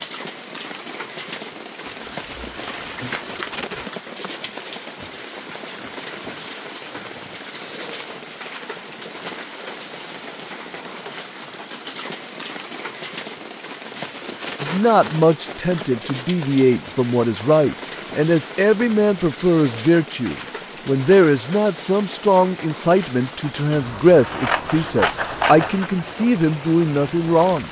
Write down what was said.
Not much tempted to deviate from what is right, and as every man prefers virtue, when there is not some strong incitement to transgress its precepts, I can conceive him doing nothing wrong.